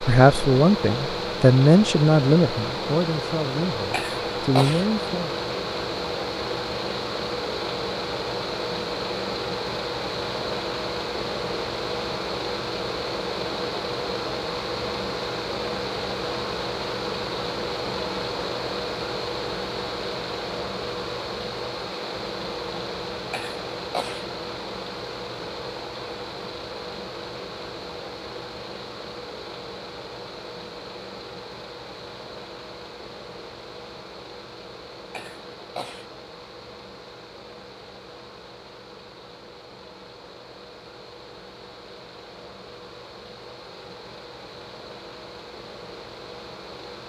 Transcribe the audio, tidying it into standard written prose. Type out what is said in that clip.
Perhaps for one thing, that men should not limit him or themselves in him to remain so.